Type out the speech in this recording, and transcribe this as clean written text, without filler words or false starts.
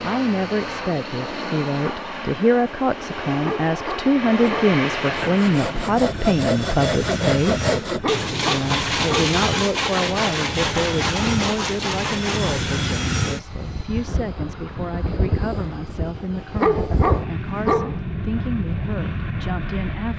"I never expected," he wrote, "to hear a coxcomb ask 200 guineas for cleaning a pot of paint in the public space." Well, it did not look for a while as if there was any more good luck in the world for James Whistler. A few seconds before I could recover myself in the current, and Carson, thinking me hurt, jumped in after